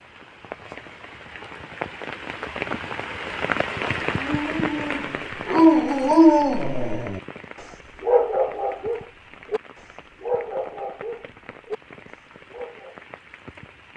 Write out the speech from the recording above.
(no speech)